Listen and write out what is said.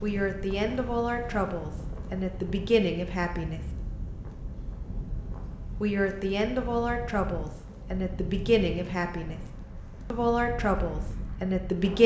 We are at the end of all our troubles and at the beginning of happiness. We are at the end of all our troubles and at the beginning of happiness. Of all our troubles and at the beginning